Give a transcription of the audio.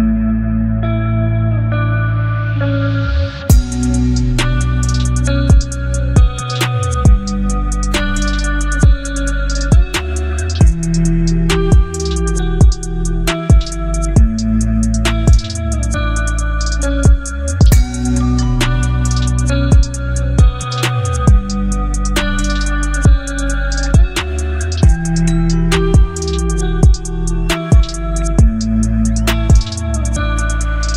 (no speech)